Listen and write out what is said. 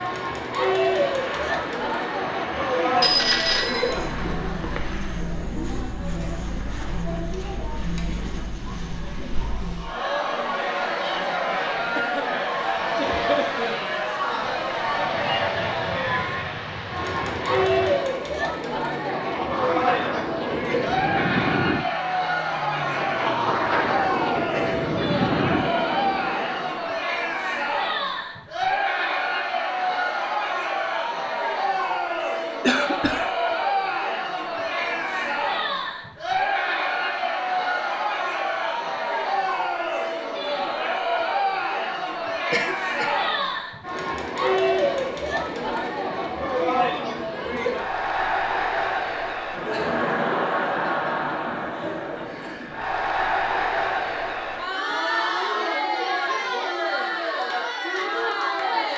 (no speech)